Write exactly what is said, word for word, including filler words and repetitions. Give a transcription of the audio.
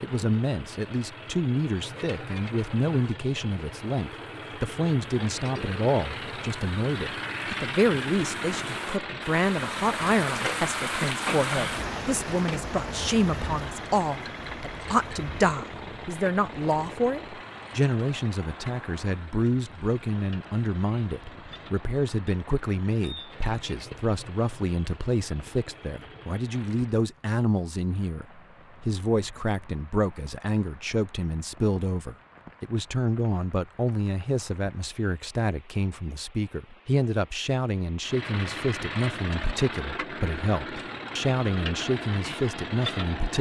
It was immense, at least two meters thick, and with no indication of its length. The flames didn't stop it at all, just annoyed it. At the very least, they should have put the brand of a hot iron on Hester Prynne's forehead. This woman has brought shame upon us all, and ought to die. Is there not law for it? Generations of attackers had bruised, broken, and undermined it. Repairs had been quickly made, patches thrust roughly into place and fixed there. Why did you lead those animals in here? His voice cracked and broke as anger choked him and spilled over. It was turned on, but only a hiss of atmospheric static came from the speaker. He ended up shouting and shaking his fist at nothing in particular, but it helped. Shouting and shaking his fist at nothing in particular.